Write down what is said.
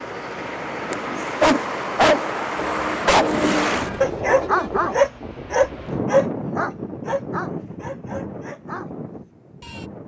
(no speech)